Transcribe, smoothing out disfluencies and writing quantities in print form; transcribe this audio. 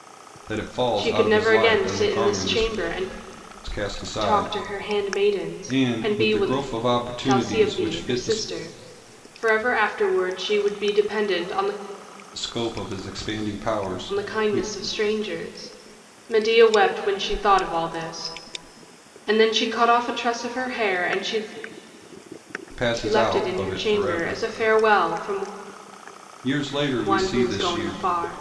that it falls she could never again sit in this chamber and cast aside, talk to her handmaidens, and be with the growth of opportunities which fit her sister. Forever afterward she would be dependent on the scope of his expanding powers, on the kindness of strangers. Medea wept when she thought of all this. And then she cut off a tress of her hair, and she left it in her chamber as a farewell from years later. We see this youth